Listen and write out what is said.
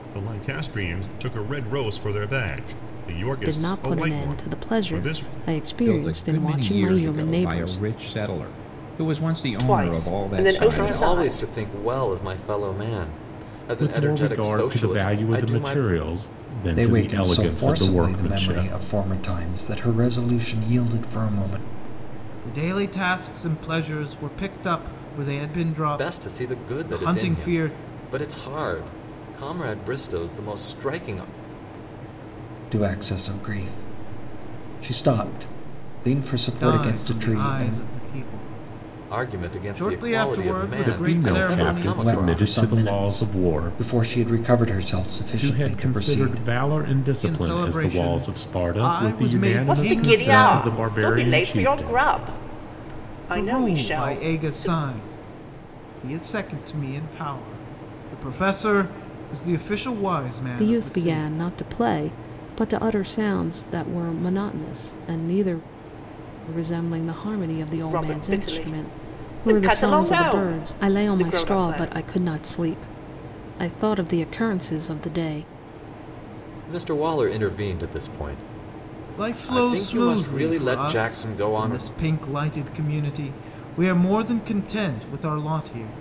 The Lancastrians took a red rose for their badge. The Yorkists did not put an end to the pleasure I experienced in watching my human neighbors. By a rich settler, who was once the owner of all that. And then try always to think well of my fellow man. As an energetic socialist, to the value of the materials than to the elegance of the workmanship. The memory of former times that her resolution yielded for a moment. The daily tasks and pleasures were picked up where they had been dropped. Best to see the good that is hunting fear. But it's hard. Comrade Bristow's the most striking to access of grief. She stopped, leaned for support against a tree, and argument against shortly the equality of man. The Greek ceremony submitted to the laws of war before she had recovered herself sufficiently to proceed. Who had considered valor and discipline as the walls of Sparta, with the unanimous consent of the barbarian chieftains. I know we shall. By Aga's sign. He is second to me in power. The professor is the official wise man. The youth began not to play, but to utter sounds that were monotonous, and neither resembling the harmony of the old man's instrument, nor the songs of the birds. I lay on my straw, but I could not sleep. I thought of the occurrences of the day. Mr. Waller intervened at this point. Life flows smoothly. You must really let Jackson go on in this pink-lighted community. We are more than content with our lot here.